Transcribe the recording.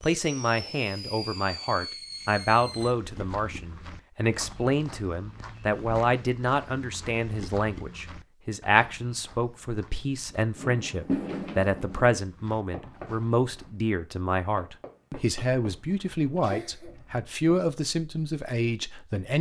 Placing my hand over my heart, I bowed low to the Martian and explained to him that while I did not understand his language, his actions spoke for the peace and friendship that at the present moment were most dear to my heart. His hair was beautifully white, had fewer of the symptoms of age than any